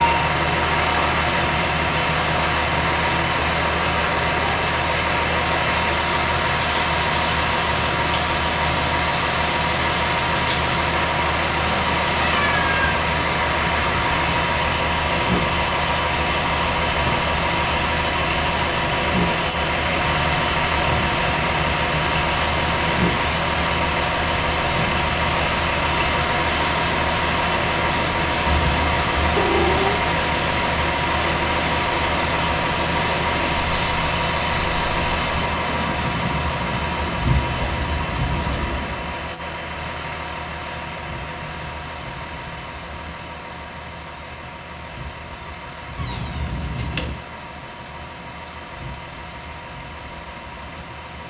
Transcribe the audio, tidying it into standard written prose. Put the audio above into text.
(no speech)